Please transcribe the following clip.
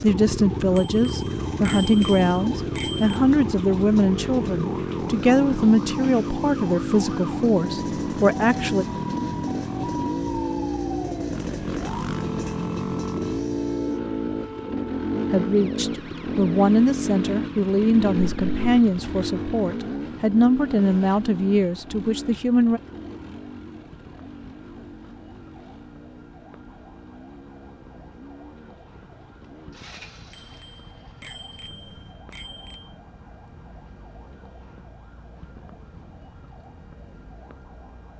their distant villages, their hunting grounds, and hundreds of their women and children, together with a material part of their physical force, were actually had reached, the one in the center, who leaned on his companions for support, had numbered an amount of years to which the human